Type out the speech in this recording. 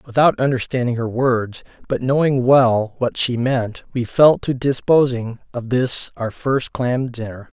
Without understanding her words, but knowing well what she meant, we fell to disposing of this our first clam dinner.